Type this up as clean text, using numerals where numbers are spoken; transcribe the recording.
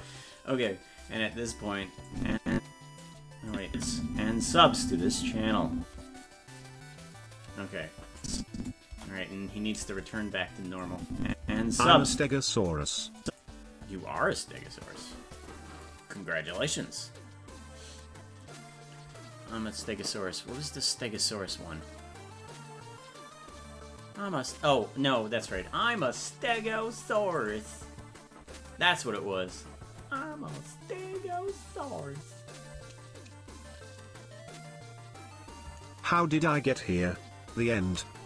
Okay, and at this point, and subs to this channel. Okay. Alright, and he needs to return back to normal. And subs. I'm a Stegosaurus. You are a Stegosaurus. Congratulations. I'm a Stegosaurus. What was the Stegosaurus one? Oh, no, that's right. I'm a Stegosaurus. That's what it was. I'm a Stegosaurus. How did I get here? The end.